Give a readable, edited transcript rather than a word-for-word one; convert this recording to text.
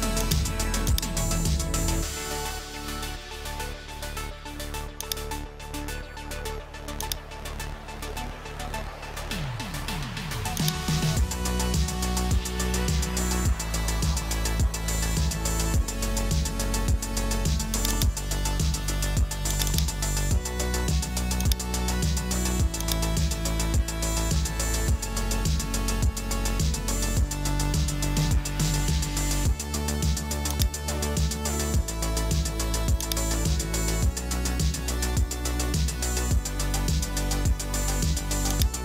(no speech)